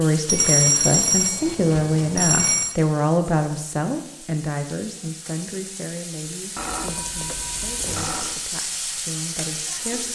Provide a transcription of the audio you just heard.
Hoisted barefoot, and singularly enough, they were all about himself and divers and sundry fairy ladies who became so attached to him that he scarcely